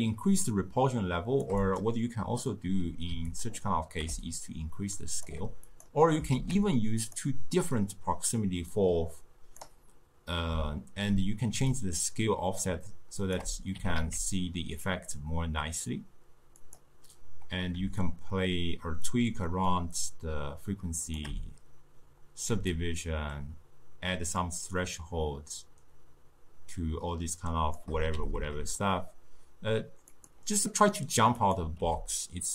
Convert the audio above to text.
increase the repulsion level, or what you can also do in such kind of case is to increase the scale, or you can even use two different proximity for and you can change the scale offset so that you can see the effect more nicely, and you can play or tweak around the frequency subdivision, add some thresholds to all this kind of whatever stuff. Just to try to jump out of the box. It's